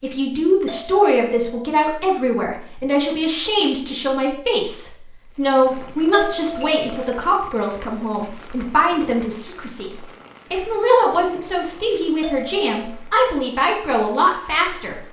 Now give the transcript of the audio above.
If you do, the story of this will get out everywhere, and I shall be ashamed to show my face. No, we must just wait until the Cock girls come home and bind them to secrecy. If Marilla wasn't so stingy with her jam, I believe I'd grow a lot faster.